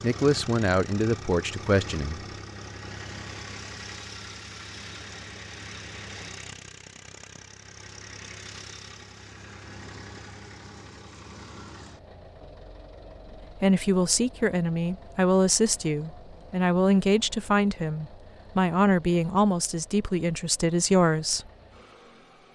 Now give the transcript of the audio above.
Nicholas went out into the porch to question him. And if you will seek your enemy, I will assist you, and I will engage to find him, my honor being almost as deeply interested as yours.